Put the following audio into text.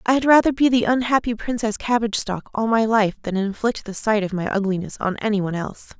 I'd rather be the unhappy Princess Cabbage Stalk all my life than inflict the sight of my ugliness on anyone else.